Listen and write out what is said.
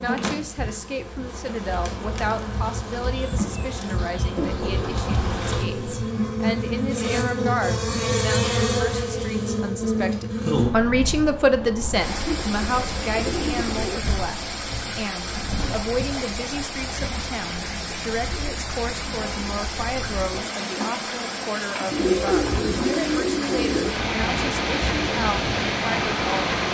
Ignatius had escaped from the citadel without the possibility of a suspicion arising that he had issued from its gates, and in his air of guard he had now traversed the streets unsuspected. On reaching the foot of the descent, Mahout guided the animal to the left, and, avoiding the busy streets of the town, directed its course toward the more quiet roads of the opposite quarter of Megara. A minute or two later, Ignatius issued out and inquired of Oliver